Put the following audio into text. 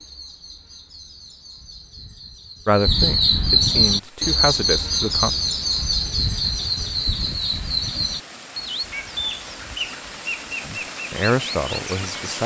Rather faint, it seemed too hazardous to the Aristotle was beside